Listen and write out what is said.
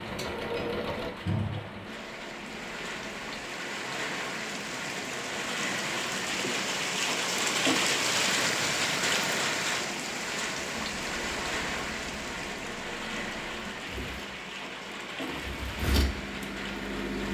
(no speech)